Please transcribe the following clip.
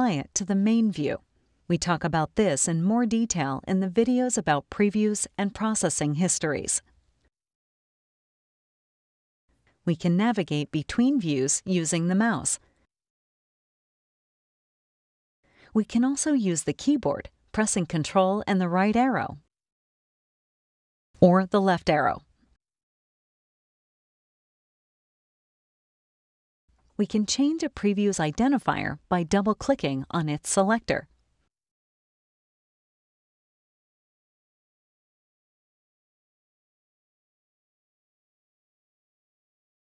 client to the main view. We talk about this in more detail in the videos about previews and processing histories. We can navigate between views using the mouse. We can also use the keyboard, pressing Ctrl and the right arrow, or the left arrow. We can change a preview's identifier by double-clicking on its selector.